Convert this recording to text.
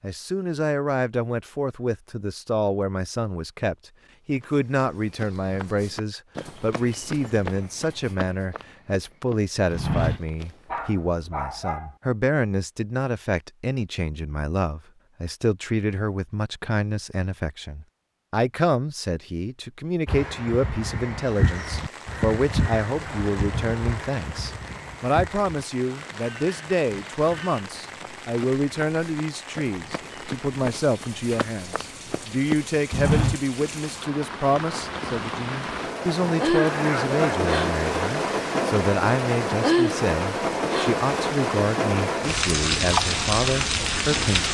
As soon as I arrived, I went forthwith to the stall where my son was kept. He could not return my embraces, but received them in such a manner as fully satisfied me he was my son. Her barrenness did not affect any change in my love. I still treated her with much kindness and affection. "I come," said he, "to communicate to you a piece of intelligence, for which I hope you will return me thanks. But I promise you that this day, 12 months, I will return under these trees to put myself into your hands. Do you take heaven to be witness to this promise?" said the genie. She was only 12 years of age when I married her, so that I may justly say she ought to regard me equally as her father, her kinsman,